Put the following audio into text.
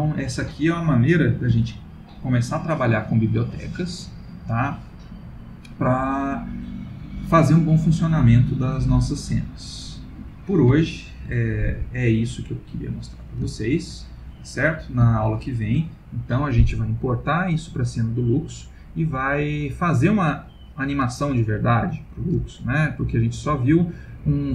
Então, essa aqui é uma maneira da gente começar a trabalhar com bibliotecas, tá? Para fazer um bom funcionamento das nossas cenas. Por hoje, é isso que eu queria mostrar para vocês, certo? Na aula que vem, então a gente vai importar isso para a cena do Luxo e vai fazer uma animação de verdade para o Luxo, né? Porque a gente só viu um